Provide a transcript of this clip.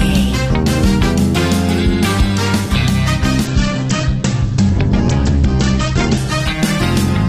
(no speech)